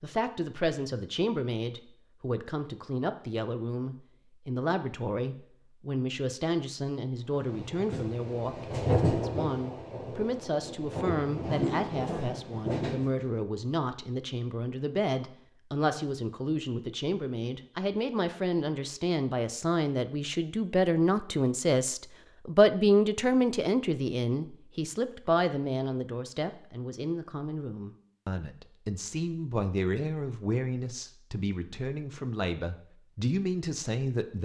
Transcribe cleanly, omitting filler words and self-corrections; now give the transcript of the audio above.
The fact of the presence of the chambermaid, who had come to clean up the yellow room, in the laboratory, when Monsieur Stangerson and his daughter returned from their walk at 1:30, permits us to affirm that at 1:30 the murderer was not in the chamber under the bed, unless he was in collusion with the chambermaid. I had made my friend understand by a sign that we should do better not to insist, but being determined to enter the inn, he slipped by the man on the doorstep and was in the common room. Barnett, and seem by their air of weariness to be returning from labour, do you mean to say that